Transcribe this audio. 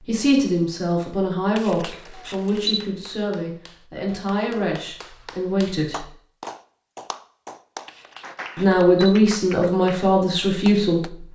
He seated himself upon a high rock from which he could survey the entire wreck, and waited. Now with the reason of my father's refusal